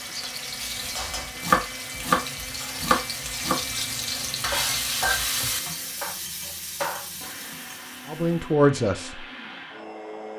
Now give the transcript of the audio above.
Wobbling towards us.